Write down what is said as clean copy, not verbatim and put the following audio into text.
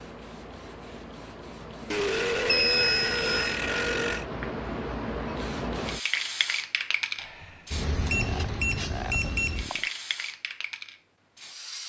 (no speech)